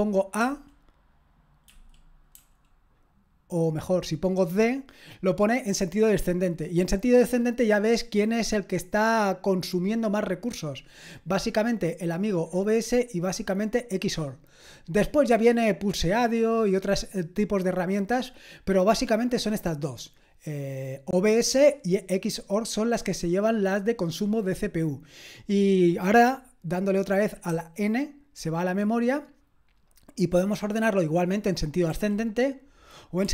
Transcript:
pongo A, o mejor, si pongo D, lo pone en sentido descendente. Y en sentido descendente ya ves quién es el que está consumiendo más recursos. Básicamente el amigo OBS y básicamente XOR. Después ya viene Pulseadio y otros tipos de herramientas, pero básicamente son estas dos. OBS y XOR son las que se llevan las de consumo de CPU. Y ahora, dándole otra vez a la N, se va a la memoria y podemos ordenarlo igualmente en sentido ascendente o en